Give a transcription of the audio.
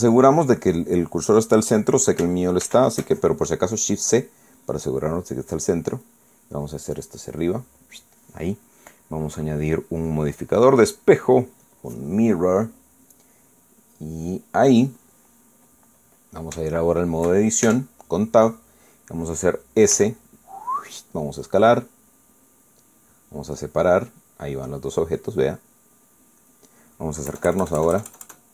Aseguramos de que el cursor está al centro. Sé que el mío lo está, así que, pero por si acaso Shift C para asegurarnos de que está al centro. Vamos a hacer esto hacia arriba. Ahí. Vamos a añadir un modificador de espejo con Mirror. Y ahí. Vamos a ir ahora al modo de edición con Tab. Vamos a hacer S. Vamos a escalar. Vamos a separar. Ahí van los dos objetos, vea. Vamos a acercarnos ahora